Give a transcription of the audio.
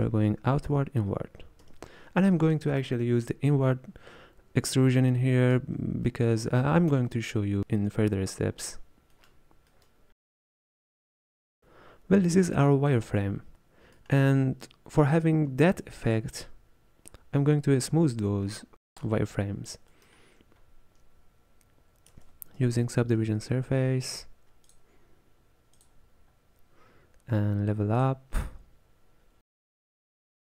We're going outward, inward. And I'm going to actually use the inward extrusion in here because I'm going to show you in further steps. Well, this is our wireframe, and for having that effect, I'm going to smooth those wireframes using subdivision surface and level up.